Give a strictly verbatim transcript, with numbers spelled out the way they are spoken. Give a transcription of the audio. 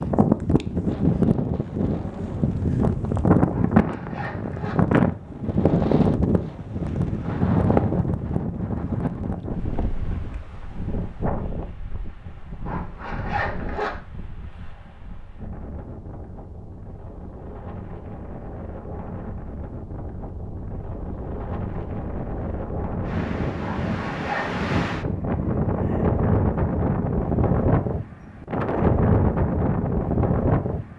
(no speech)